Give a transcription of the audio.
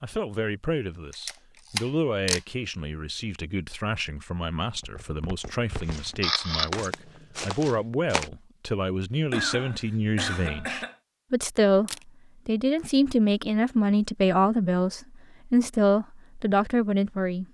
I felt very proud of this, and although I occasionally received a good thrashing from my master for the most trifling mistakes in my work, I bore up well till I was nearly 17 years of age. But still, they didn't seem to make enough money to pay all the bills, and still, the doctor wouldn't worry.